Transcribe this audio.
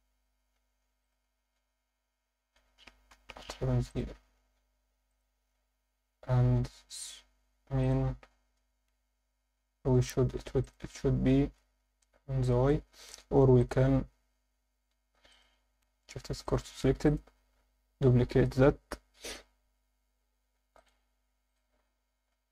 7 and mean we should it should be on the Y, or we can shift as cursor selected, duplicate that,